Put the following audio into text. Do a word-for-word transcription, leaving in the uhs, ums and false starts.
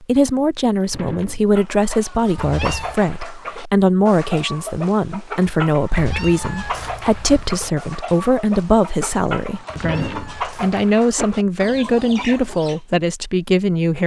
In his more generous moments, he would address his bodyguard as Fred, and on more occasions than one, and for no apparent reason, had tipped his servant over and above his salary. And I know something very good and beautiful that is to be given you here.